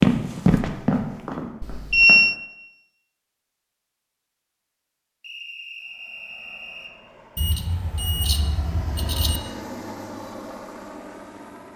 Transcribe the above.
(no speech)